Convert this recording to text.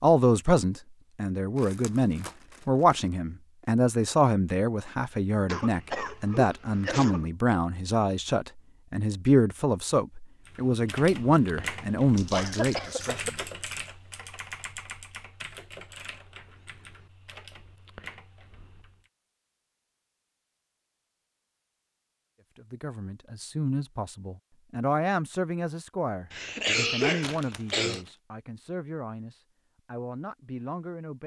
All those present, and there were a good many, were watching him, and as they saw him there with half a yard of neck, and that uncommonly brown, his eyes shut, and his beard full of soap, it was a great wonder, and only by great discretion. Of the government as soon as possible, and I am serving as a squire. If in any one of these days I can serve your highness, I will not be longer in obedience.